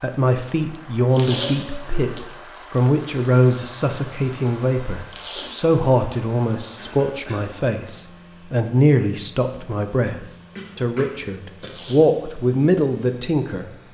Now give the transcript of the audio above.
At my feet yawned a deep pit, from which arose a suffocating vapour, so hot it almost scorched my face, and nearly stopped my breath. Sir Richard walked with Middle the tinker,